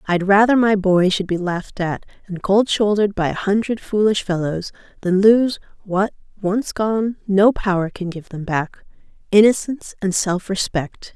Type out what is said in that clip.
I'd rather my boy should be laughed at and cold-shouldered by 100 foolish fellows than lose what, once gone, no power can give them back: innocence and self-respect.